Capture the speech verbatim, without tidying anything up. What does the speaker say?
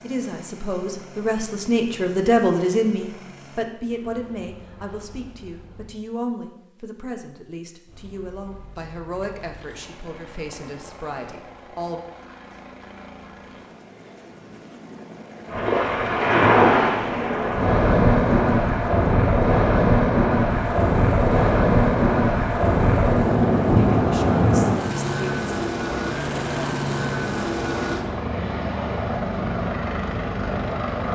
It is, I suppose, the restless nature of the devil that is in me. But be it what it may, I will speak to you, but to you only, for the present, at least, to you alone." By heroic effort she pulled her face into sobriety. All